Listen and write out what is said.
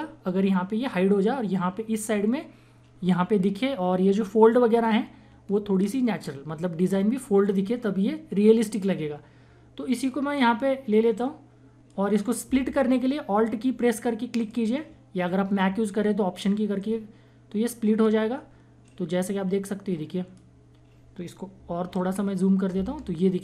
अगर यहाँ पे ये हाइड हो जाए और यहाँ पे इस साइड में यहाँ पे दिखे और ये जो फोल्ड वगैरह हैं वो थोड़ी सी नेचुरल, मतलब डिज़ाइन भी फोल्ड दिखे तब ये रियलिस्टिक लगेगा। तो इसी को मैं यहाँ पे ले लेता हूँ और इसको स्प्लिट करने के लिए ऑल्ट की प्रेस करके क्लिक कीजिए, या अगर आप मैक यूज़ करें तो ऑप्शन की करके, तो ये स्प्लिट हो जाएगा। तो जैसे कि आप देख सकते हैं, देखिए, तो इसको और थोड़ा सा मैं जूम कर देता हूँ, तो ये देखिए